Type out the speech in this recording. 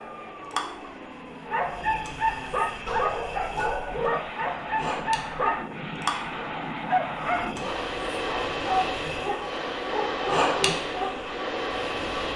(no speech)